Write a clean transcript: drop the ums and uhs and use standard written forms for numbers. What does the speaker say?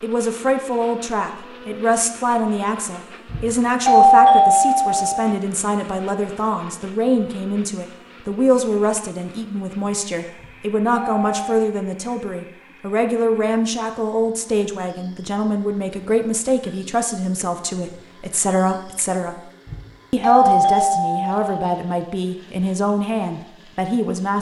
It was a frightful old trap. It rests flat on the axle. It is an actual fact that the seats were suspended inside it by leather thongs. The rain came into it. The wheels were rusted and eaten with moisture. It would not go much further than the Tilbury, a regular ramshackle old stage wagon. The gentleman would make a great mistake if he trusted himself to it, etc., etc. He held his destiny, however bad it might be, in his own hand, that he was master.